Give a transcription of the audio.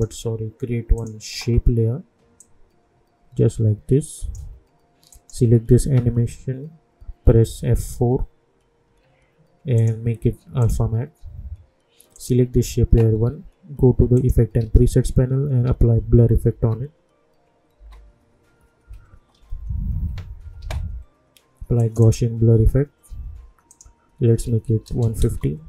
but sorry, create one shape layer just like this. Select this animation, press F4 and make it alpha matte. Select this shape layer 1, go to the effect and presets panel and apply blur effect on it. Apply Gaussian blur effect. Let's make it 150.